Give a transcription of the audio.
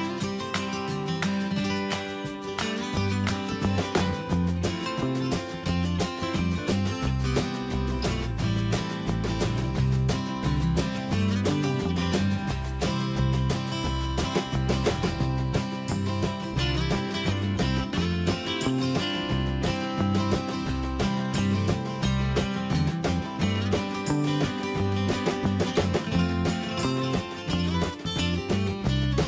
(no speech)